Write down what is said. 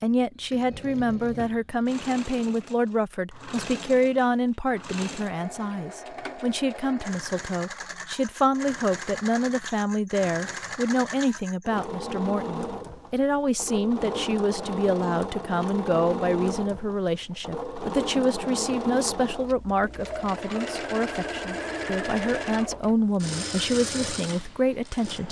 and yet she had to remember that her coming campaign with Lord Rufford must be carried on in part beneath her aunt's eyes. When she had come to Mistletoe, she had fondly hoped that none of the family there would know anything about Mr. Morton. It had always seemed that she was to be allowed to come and go by reason of her relationship, but that she was to receive no special mark of confidence or affection by her aunt's own woman, and she was listening with great attention